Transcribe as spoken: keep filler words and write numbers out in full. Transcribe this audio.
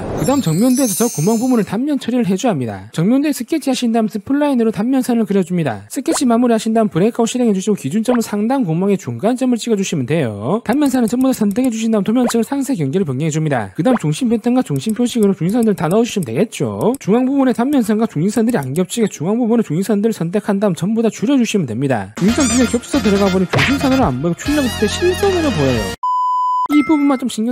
그 다음 정면도에서 구멍 부분을 단면 처리를 해줘야 합니다. 정면도에 스케치 하신 다음 스플라인으로 단면선을 그려줍니다. 스케치 마무리 하신 다음 브레이크아웃 실행해주시고 기준점을 상단 구멍의 중간점을 찍어주시면 돼요. 단면선은 전부 다 선택해주신 다음 도면층을 상세 경계를 변경해줍니다. 그 다음 중심 패턴과 중심 표식으로 중심선들을 다 넣어주시면 되겠죠. 중앙 부분에 단면선과 중심선들이 안 겹치게 중앙 부분에 중심선들을 선택한 다음 전부 다 줄여주시면 됩니다. 중심선 중에 겹쳐서 들어가 버린 중심선으로 안 보이고 출력 때 실선으로 보여요. 이 부분만 좀 신경